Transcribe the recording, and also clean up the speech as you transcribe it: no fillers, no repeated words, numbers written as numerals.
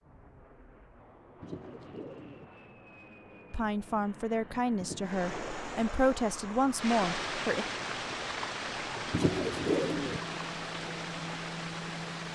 Pine Farm for their kindness to her, and protested once more her